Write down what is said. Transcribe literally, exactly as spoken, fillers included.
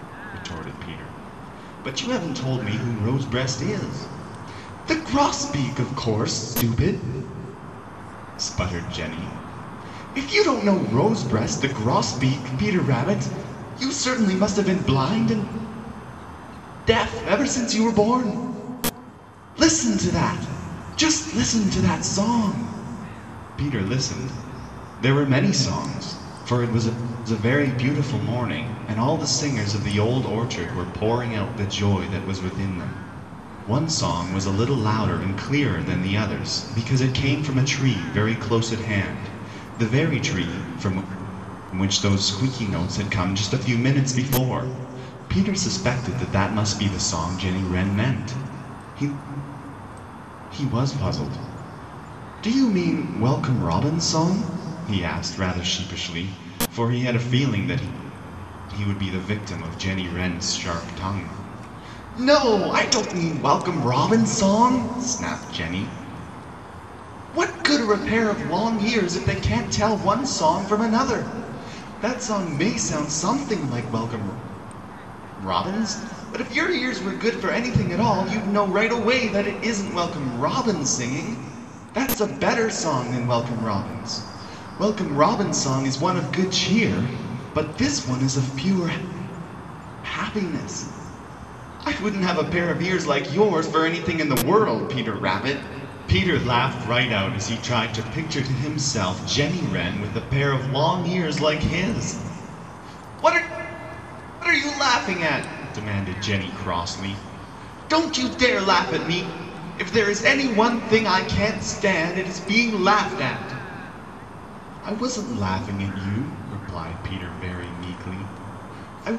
retorted Peter. But you haven't told me who Rosebreast is. The Grosbeak, of course, stupid, sputtered Jenny. If you don't know Rosebreast, the Grosbeak, Peter Rabbit, you certainly must have been blind and deaf ever since you were born. Listen to that. Just listen to that song. Peter listened. There were many songs, for it was a, it was a very beautiful morning, and all the singers of the old orchard were pouring out the joy that was within them. One song was a little louder and clearer than the others, because it came from a tree very close at hand, the very tree from which those squeaky notes had come just a few minutes before. Peter suspected that that must be the song Jenny Wren meant. He, he was puzzled. "Do you mean Welcome Robin's song?" he asked rather sheepishly, for he had a feeling that he, he would be the victim of Jenny Wren's sharp tongue. "No, I don't mean Welcome Robin's song," snapped Jenny. "What good are a pair of long ears if they can't tell one song from another? That song may sound something like Welcome Robin's, but if your ears were good for anything at all, you'd know right away that it isn't Welcome Robin singing. That's a better song than Welcome Robin's. Welcome Robin's song is one of good cheer, but this one is of pure happiness. I wouldn't have a pair of ears like yours for anything in the world, Peter Rabbit." Peter laughed right out as he tried to picture to himself Jenny Wren with a pair of long ears like his. What are, what are you laughing at?" demanded Jenny crossly. "Don't you dare laugh at me! If there is any one thing I can't stand, it is being laughed at." "I wasn't laughing at you," replied Peter very meekly. I